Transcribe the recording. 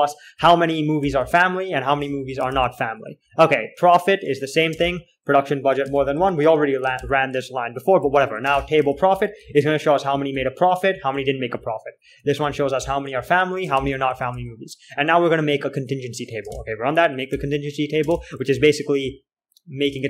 us how many movies are family and how many movies are not family. Okay, profit is the same thing. Production budget more than one. We already ran this line before, but whatever. Now table profit is going to show us how many made a profit, how many didn't make a profit. This one shows us how many are family, how many are not family movies. And now we're going to make a contingency table. Okay, run that and make the contingency table, which is basically making a